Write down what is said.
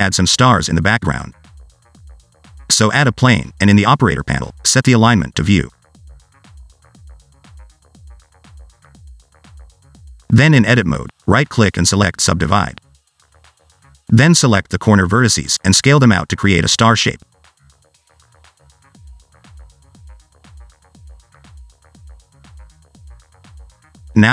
add some stars in the background. So add a plane, and in the operator panel, set the alignment to view. Then in edit mode, right-click and select subdivide. Then select the corner vertices and scale them out to create a star shape.